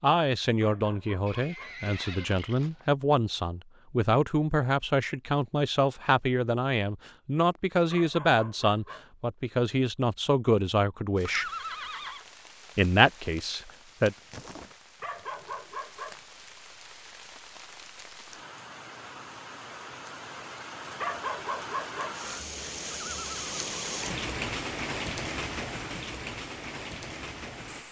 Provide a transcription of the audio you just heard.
"I, Señor Don Quixote," answered the gentleman, "have one son, without whom perhaps I should count myself happier than I am, not because he is a bad son, but because he is not so good as I could wish." "In that case, that..."